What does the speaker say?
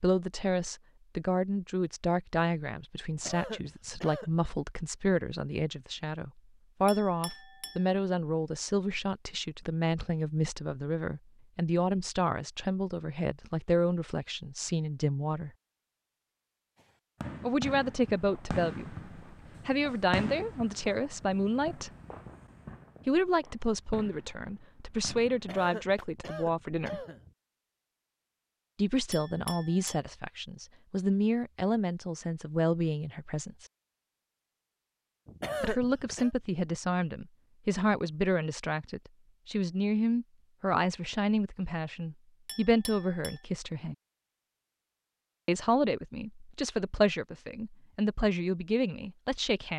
Below the terrace, the garden drew its dark diagrams between statues that stood like muffled conspirators on the edge of the shadow. Farther off, the meadows unrolled a silver-shot tissue to the mantling of mist above the river, and the autumn stars trembled overhead like their own reflections seen in dim water. Or would you rather take a boat to Bellevue? Have you ever dined there, on the terrace, by moonlight? He would have liked to postpone the return, to persuade her to drive directly to the Bois for dinner. Deeper still than all these satisfactions was the mere elemental sense of well-being in her presence. But her look of sympathy had disarmed him. His heart was bitter and distracted. She was near him, her eyes were shining with compassion. He bent over her and kissed her hand. "Today's holiday with me, just for the pleasure of the thing, and the pleasure you'll be giving me. Let's shake hands."